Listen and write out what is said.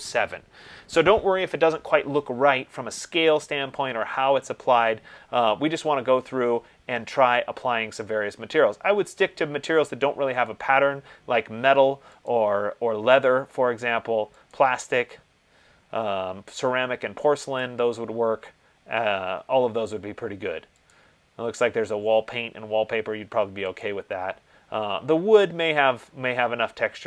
7. So don't worry if it doesn't quite look right from a scale standpoint or how it's applied. We just want to go through and try applying some various materials. I would stick to materials that don't really have a pattern, like metal or leather, for example, plastic, ceramic and porcelain. Those would work. All of those would be pretty good. It looks like there's a wall paint and wallpaper. You'd probably be okay with that. The wood may have enough texture